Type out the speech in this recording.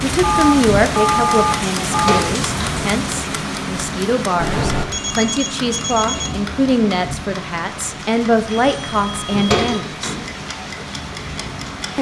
Taken from New York, a couple of canvas piers, tents, mosquito bars, plenty of cheesecloth, including nets for the hats, and both light cots and banners.